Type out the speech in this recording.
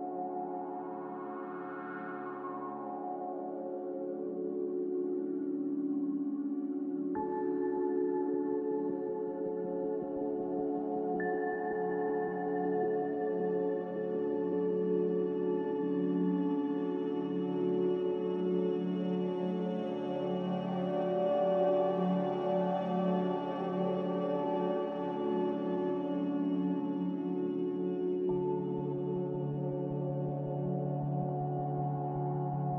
(no speech)